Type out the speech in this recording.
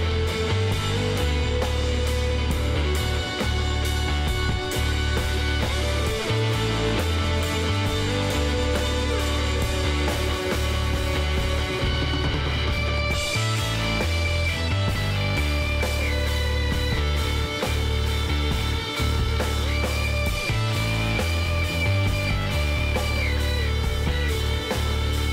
(no speech)